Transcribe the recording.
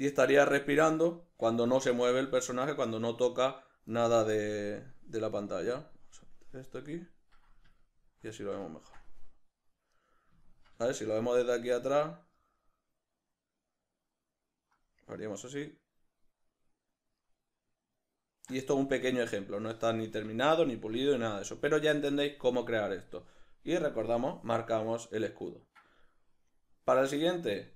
y estaría respirando cuando no se mueve el personaje, cuando no toca nada de la pantalla. Vamos a meter esto aquí y así lo vemos mejor. ¿Vale? Si lo vemos desde aquí atrás, haríamos así. Y esto es un pequeño ejemplo, no está ni terminado, ni pulido, ni nada de eso. Pero ya entendéis cómo crear esto. Y recordamos, marcamos el escudo. Para el siguiente,